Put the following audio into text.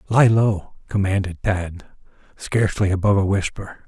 "Lie low," commanded Tad, scarcely above a whisper.